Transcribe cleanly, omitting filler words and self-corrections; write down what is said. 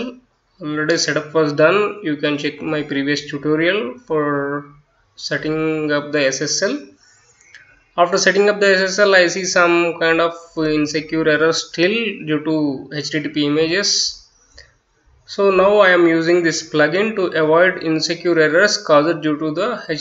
already setup was done. You can check my previous tutorial for setting up the SSL. After setting up the SSL, I see some kind of insecure error still due to HTTP images. So now I am using this plugin to avoid insecure errors caused due to the